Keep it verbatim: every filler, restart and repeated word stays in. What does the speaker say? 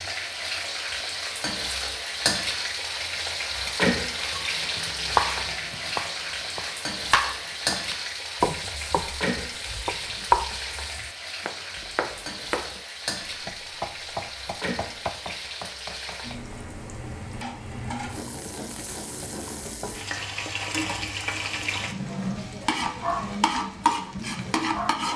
(no speech)